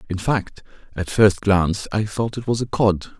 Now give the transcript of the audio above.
In fact, at first glance I thought it was a cod,